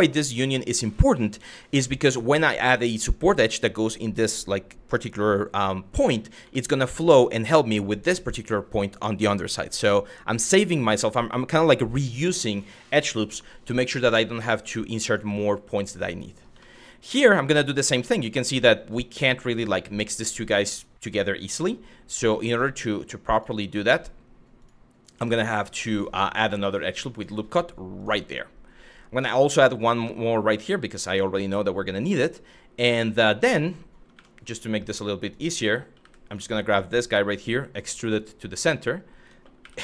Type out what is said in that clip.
Why this union is important is because when I add a support edge that goes in this like particular point, it's gonna flow and help me with this particular point on the underside. So I'm saving myself, I'm kind of like reusing edge loops to make sure that I don't have to insert more points that I need. Here, I'm gonna do the same thing. You can see that we can't really like mix these two guys together easily. So in order to properly do that, I'm gonna have to add another edge loop with loop cut right there. I'm gonna also add one more right here because I already know that we're gonna need it. And then, just to make this a little bit easier, I'm just gonna grab this guy right here, extrude it to the center,